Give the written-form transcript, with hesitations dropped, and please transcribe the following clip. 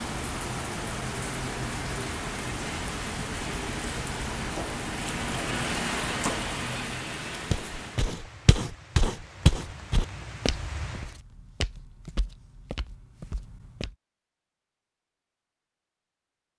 (no speech)